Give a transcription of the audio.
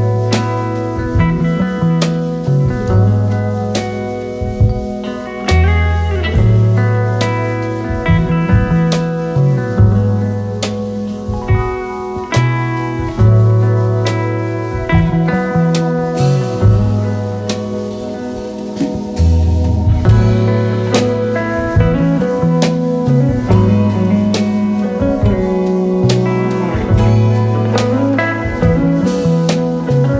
(no speech)